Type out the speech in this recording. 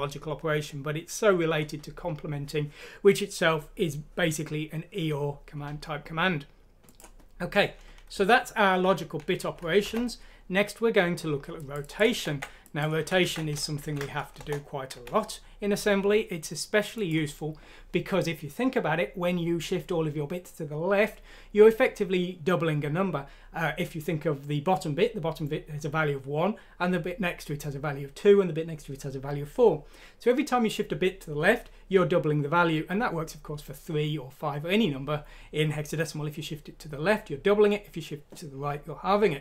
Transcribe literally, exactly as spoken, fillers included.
logical operation, but it's so related to complementing, which itself is basically an E O R command type command. Okay, so that's our logical bit operations. Next, we're going to look at rotation. Now, rotation is something we have to do quite a lot in assembly. It's especially useful because if you think about it, when you shift all of your bits to the left, you're effectively doubling a number. Uh, if you think of the bottom bit, the bottom bit has a value of one, and the bit next to it has a value of two, and the bit next to it has a value of four. So every time you shift a bit to the left, you're doubling the value, and that works, of course, for three or five or any number in hexadecimal. If you shift it to the left, you're doubling it. If you shift it to the right, you're halving it.